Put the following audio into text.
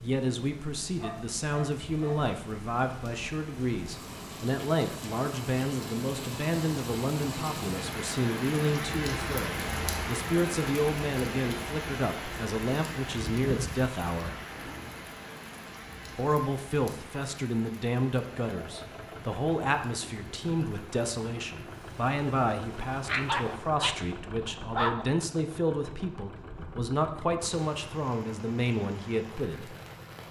Yet as we proceeded, the sounds of human life revived by sure degrees, and at length large bands of the most abandoned of the London populace were seen wheeling to and fro. The spirits of the old man again flickered up, as a lamp which is near its death hour. Horrible filth festered in the dammed-up gutters. The whole atmosphere teemed with desolation. By and by he passed into a cross-street which, although densely filled with people, was not quite so much thronged as the main one he had quitted.